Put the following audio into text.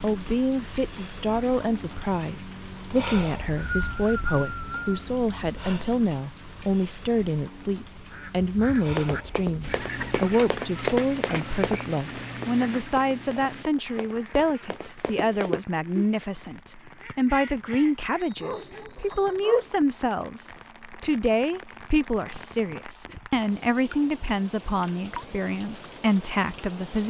Oh, being fit to startle and surprise, looking at her, this boy poet, whose soul had until now only stirred in its sleep and murmured in its dreams, awoke to full and perfect love. One of the sides of that century was delicate, the other was magnificent, and by the green cabbages people amused themselves. Today, people are serious, and everything depends upon the experience and tact of the physician.